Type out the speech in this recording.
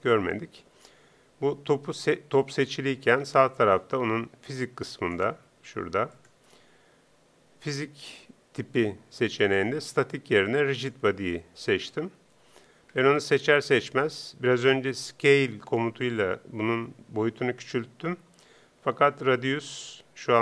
görmedik. Bu top seçiliyken sağ tarafta onun fizik kısmında, şurada, fizik tipi seçeneğinde statik yerine rigid body'yi seçtim. Ben onu seçer seçmez biraz önce scale komutuyla bunun boyutunu küçülttüm. Fakat radius şu an